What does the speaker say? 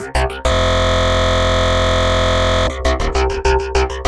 (no speech)